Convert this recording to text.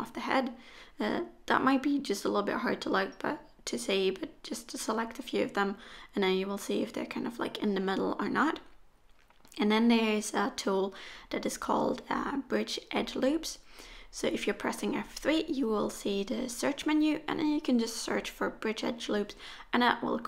of the head. That might be just a little bit hard to look, but just to select a few of them, and then you will see if they're kind of like in the middle or not. And then there's a tool that is called Bridge Edge Loops. So if you're pressing F3, you will see the search menu, and then you can just search for bridge edge loops, and that will